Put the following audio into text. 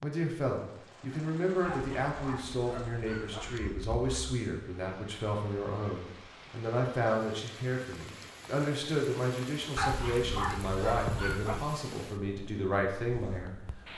My dear fellow, you can remember that the apple you stole from your neighbor's tree was always sweeter than that which fell from your own, and that I found that she cared for me, and understood that my judicial separation from my wife made it impossible for me to do the right thing by her,